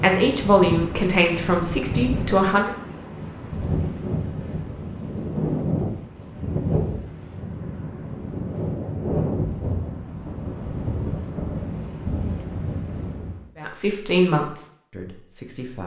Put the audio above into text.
as each volume contains from 60 to 100. About 15 months. 65.